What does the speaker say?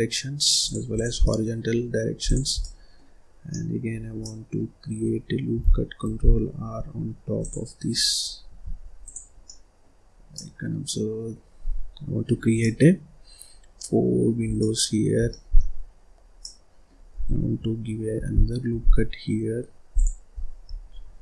directions as well as horizontal directions. And again I want to create a loop cut, Control R on top of this icon. So I want to create a 4 windows here. I want to give another loop cut here.